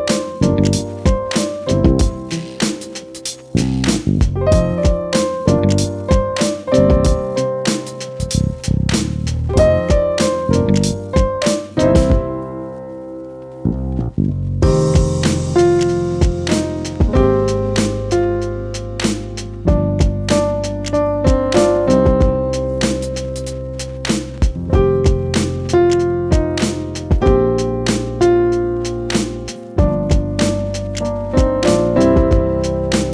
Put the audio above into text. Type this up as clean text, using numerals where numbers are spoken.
(no speech)